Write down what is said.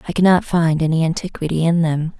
I could not find any antiquity in them,